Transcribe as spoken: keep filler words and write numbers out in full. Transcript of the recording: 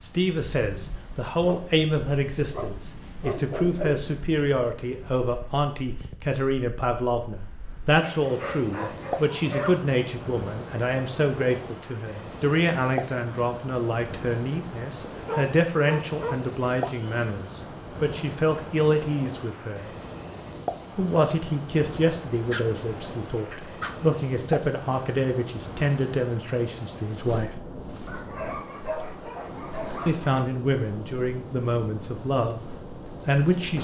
Steva says the whole aim of her existence is to prove her superiority over Auntie Katerina Pavlovna. That's all true, but she's a good-natured woman, and I am so grateful to her. Daria Alexandrovna liked her neatness, her deferential and obliging manners, but she felt ill at ease with her. Who was it he kissed yesterday with those lips, he thought, looking at Stepan Arkadyevich's tender demonstrations to his wife. He found in women during the moments of love, and which she